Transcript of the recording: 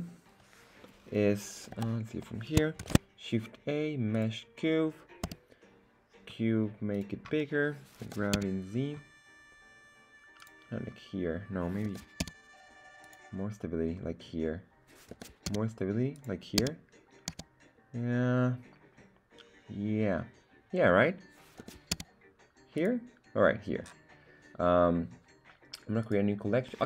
is, let's see from here, Shift A, mesh cube, make it bigger, the ground in Z, like here, no, maybe more stability, like here, more stability, like here, yeah, right, here, all right, here. I'm gonna create a new collection.